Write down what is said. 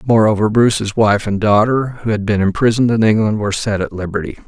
Moreover, Bruce's wife and daughter, who had been imprisoned in England, were set at liberty.